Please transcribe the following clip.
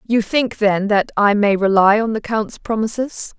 You think, then, that I may rely on the Count's promises?